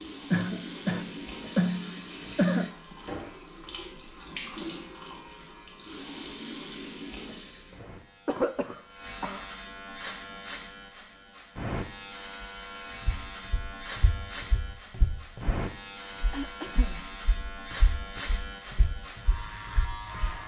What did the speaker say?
(no speech)